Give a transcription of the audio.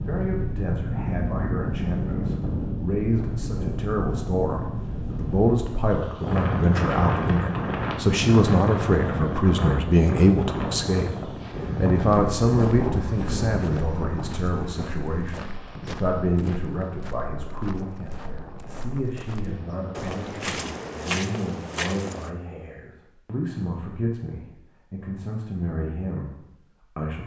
Carrying up the desert had by her enchantments raised such a terrible storm that the boldest pilot could not venture out in it, so she was not afraid of her prisoners being able to escape, and he found it some relief to think sadly over his terrible situation without being interrupted by his cruel captor. See if she has not approached me with one of my hairs. Bellissima forgets me and consents to marry him. I shall